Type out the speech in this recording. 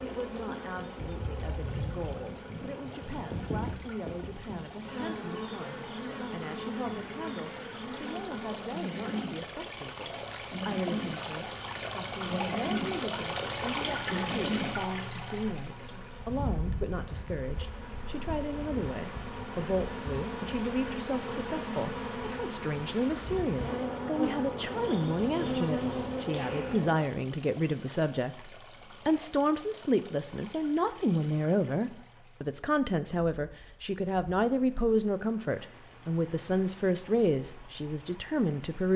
It was not absolutely epic in gold, but it was Japan, black and yellow Japan at the handsomest time. And as she held her candle, Cinderella had very much to be affected. I listened to it, after very religion, and directly to fall to Cinderella. Alarmed, but not discouraged, she tried in another way. A bolt flew, and she believed herself successful. How strangely mysterious. But we had a charming morning after it, she added, desiring to get rid of the subject. And storms and sleeplessness are nothing when they are over. Of its contents, however, she could have neither repose nor comfort, and with the sun's first rays she was determined to peruse